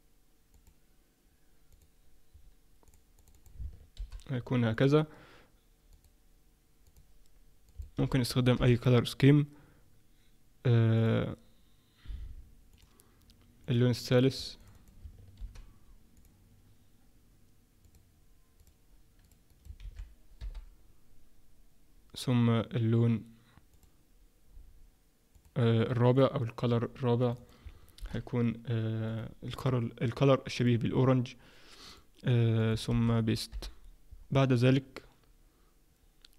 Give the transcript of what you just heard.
يكون هكذا. ممكن نستخدم اي color scheme. اللون الثالث ثم اللون الرابع او الكالر الرابع هيكون الكالر الشبيه بالاورنج، ثم بيست. بعد ذلك